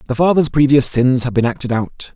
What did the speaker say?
The father's previous sins have been acted out.